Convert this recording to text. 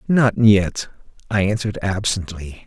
"Not yet," I answered absently.